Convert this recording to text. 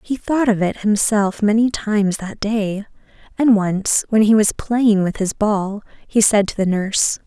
He thought of it himself many times that day, and once, when he was playing with his ball, he said to the nurse,